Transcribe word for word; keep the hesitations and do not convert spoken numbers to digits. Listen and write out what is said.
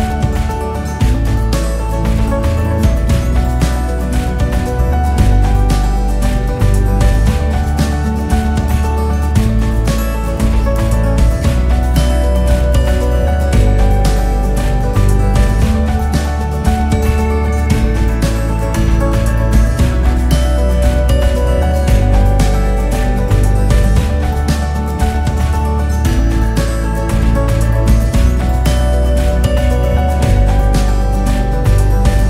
(no speech)